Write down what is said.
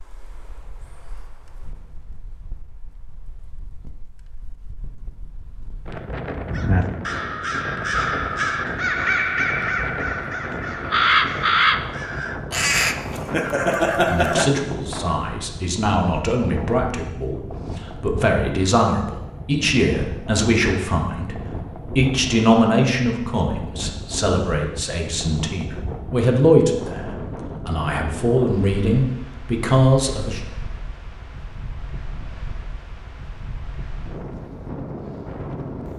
Considerable size is now not only practicable, but very desirable. Each year, as we shall find, each denomination of coins celebrates a centenary. We had loitered there, and I had fallen reading because of a